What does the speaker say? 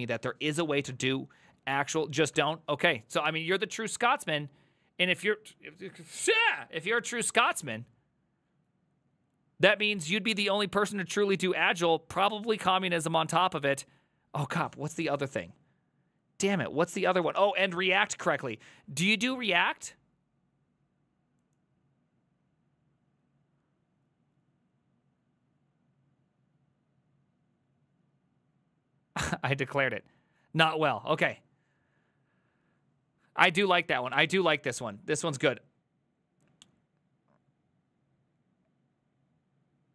that there is a way to do actual, just don't. Okay, so I mean, you're the true Scotsman, and if you're a true Scotsman, that means you'd be the only person to truly do agile, probably communism on top of it. Oh, God, what's the other thing? Damn it, what's the other one? Oh, and React correctly. Do you do React? I declared it. Not well. Okay. I do like that one. I do like this one. This one's good.